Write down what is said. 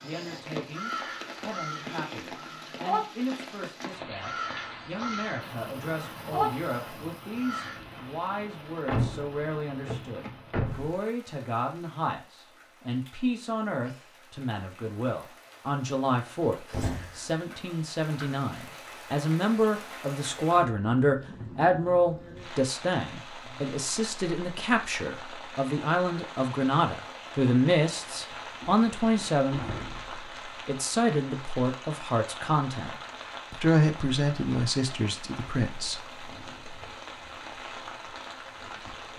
The undertaking had ended happily, and in its first dispatch, young America addressed old Europe with these wise words so rarely understood: glory to God in the highest, and peace on earth to men of goodwill. On July 4th, 1779, as a member of the squadron under Admiral D'Estaing, it assisted in the capture of the island of Grenada. Through the mists, on the 27th, it sighted the port of Heart's Content. After I had presented my sisters to the prince,